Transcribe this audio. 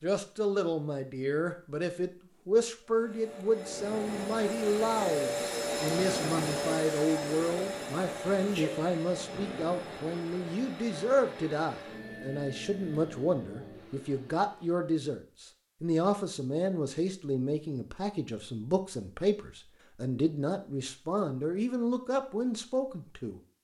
Just a little, my dear, but if it whispered, it would sound mighty loud in this mummified old world. My friend, if I must speak out plainly, you deserve to die. And I shouldn't much wonder if you got your deserts. In the office, a man was hastily making a package of some books and papers, and did not respond or even look up when spoken to.